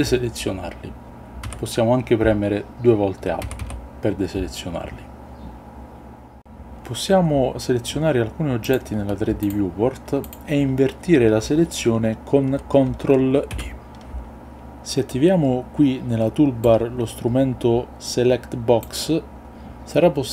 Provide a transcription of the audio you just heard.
deselezionarli. Possiamo anche premere 2 volte A per deselezionarli. Possiamo selezionare alcuni oggetti nella 3D Viewport e invertire la selezione con CTRL-I. Se attiviamo qui nella toolbar lo strumento Select Box, sarà possibile